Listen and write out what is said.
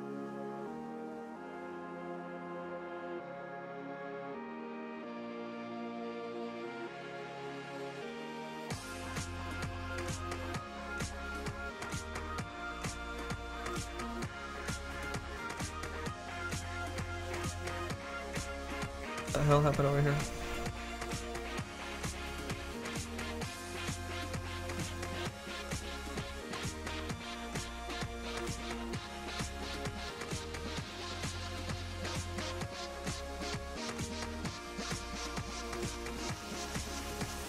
What the hell happened over here?